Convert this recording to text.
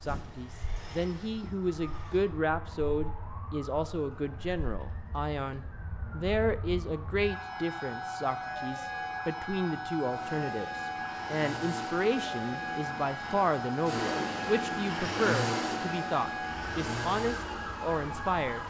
Socrates. Then he who is a good rhapsode is also a good general. Ion. There is a great difference, Socrates, between the two alternatives, and inspiration is by far the nobler. Which do you prefer to be thought, dishonest or inspired?